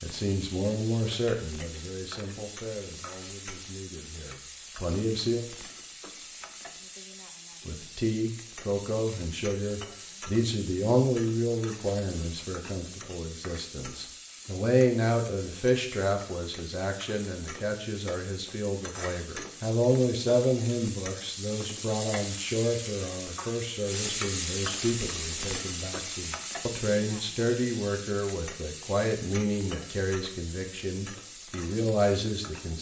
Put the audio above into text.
It seems more and more certain, but a very simple prayer is all that is needed here. Plenty of seal with tea, cocoa, and sugar. These are the only real requirements for a comfortable existence. The laying out of the fish trap was his action, and the catches are his field of labor. Have only 7 hymn books, those brought on shore for our first service being very stupidly taken back to well-trained, sturdy worker with the quiet meaning that carries conviction. He realizes the